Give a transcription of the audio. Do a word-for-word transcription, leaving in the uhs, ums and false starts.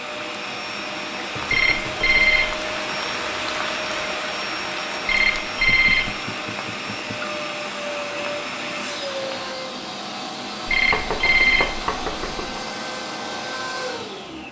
(no speech)